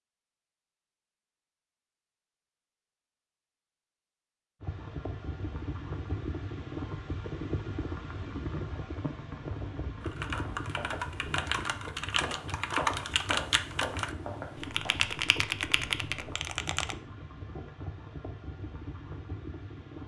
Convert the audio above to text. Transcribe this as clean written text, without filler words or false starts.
(no speech)